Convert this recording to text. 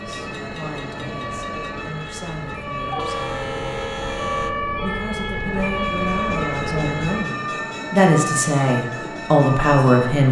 That is to say, all the power of him